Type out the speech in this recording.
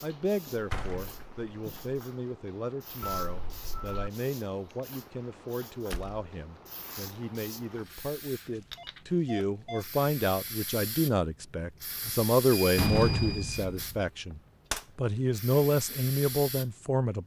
I beg, therefore, that you will favor me with a letter tomorrow, that I may know what you can afford to allow him, that he may either part with it to you, or find out, which I do not expect, some other way more to his satisfaction. But he is no less amiable than formidable.